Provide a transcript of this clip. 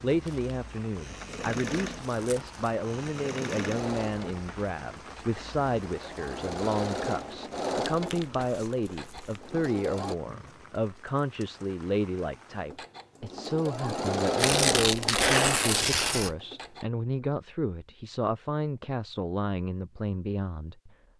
Late in the afternoon, I reduced my list by eliminating a young man in drab, with side whiskers and long cuffs, accompanied by a lady of 30 or more, of consciously ladylike type. It so happened that one day he came to a thick forest, and when he got through it, he saw a fine castle lying in the plain beyond.